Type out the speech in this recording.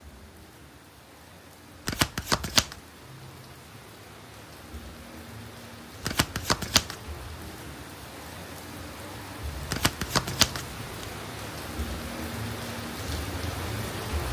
(no speech)